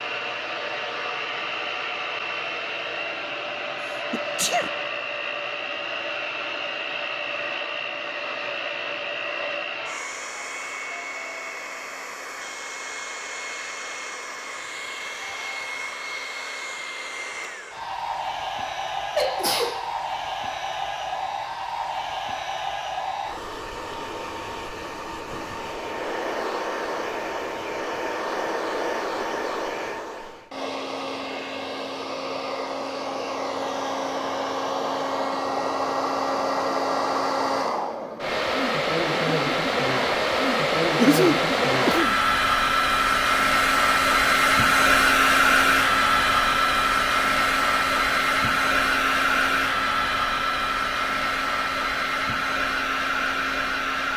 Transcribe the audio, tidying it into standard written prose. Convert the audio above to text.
(no speech)